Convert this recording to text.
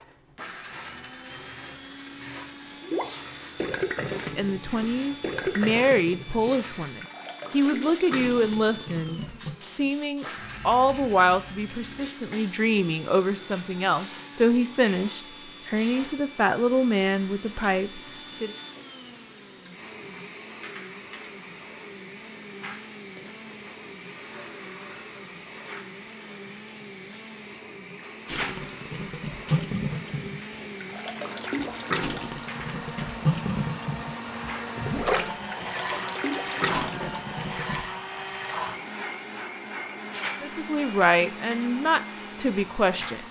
In the 20s, married Polish women. He would look at you and listen, seeming all the while to be persistently dreaming over something else. So he finished, turning to the fat little man with the pipe, sitting. Right and not to be questioned.